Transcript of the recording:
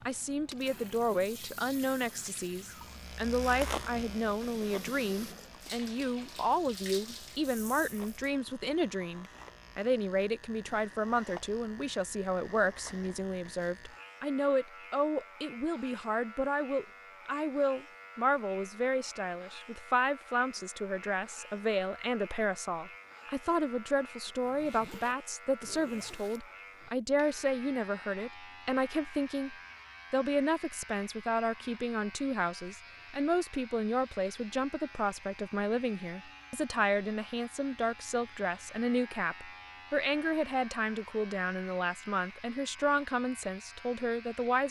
I seemed to be at the doorway to unknown ecstasies, and the life I had known only a dream, and you, all of you, even Martin, dreams within a dream. At any rate, it can be tried for a month or two, and we shall see how it works, he musingly observed. I know it. Oh, it will be hard, but I will. Marvel was very stylish, with 5 flounces to her dress, a veil, and a parasol. I thought of a dreadful story about the bats that the servants told. I dare say you never heard it, and I kept thinking, there'll be enough expense without our keeping on 2 houses, and most people in your place would jump at the prospect of my living here. She was attired in a handsome dark silk dress and a new cap. Her anger had had time to cool down in the last month, and her strong common sense told her that the wise